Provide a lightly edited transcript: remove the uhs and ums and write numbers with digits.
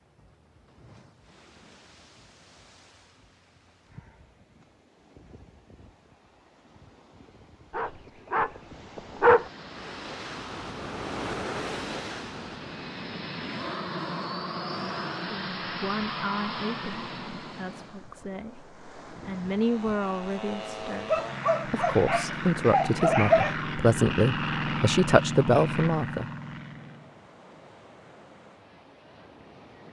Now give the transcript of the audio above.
One eye open, as folks say, and many were already astir. Of course, interrupted his mother, pleasantly, as she touched the bell for Martha.